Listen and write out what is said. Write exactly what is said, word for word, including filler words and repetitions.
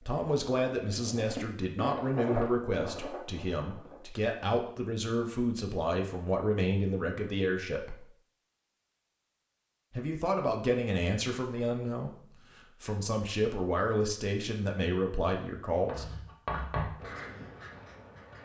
Tom was glad that Missus Nestor did not renew her request to him to get out the reserve food supply from what remained in the wreck of the airship. Have you thought about getting an answer from the unknown? From some ship or wireless station that may reply to your calls?